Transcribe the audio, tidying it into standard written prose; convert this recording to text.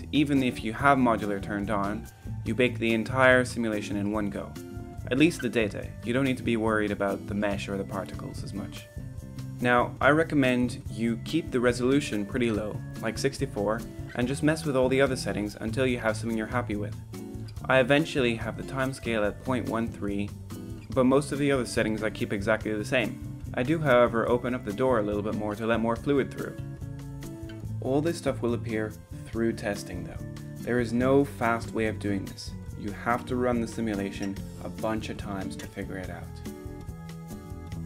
even if you have modular turned on, you bake the entire simulation in one go. At least the data. You don't need to be worried about the mesh or the particles as much. Now, I recommend you keep the resolution pretty low, like 64, and just mess with all the other settings until you have something you're happy with. I eventually have the timescale at 0.13, but most of the other settings I keep exactly the same. I do, however, open up the door a little bit more to let more fluid through. All this stuff will appear through testing though. There is no fast way of doing this. You have to run the simulation a bunch of times to figure it out.